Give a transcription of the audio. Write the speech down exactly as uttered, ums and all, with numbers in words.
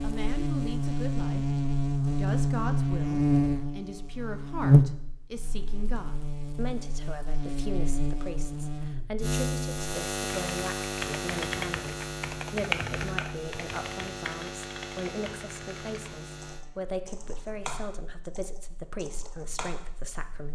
A man who leads a good life, does God's will, and is pure of heart, is seeking God. Lamented, however, the fewness of the priests, and attributed to this the growing laxity of many families, living, it might be, in upland farms or in inaccessible places, where they could but very seldom have the visits of the priest and the strength of the sacrament.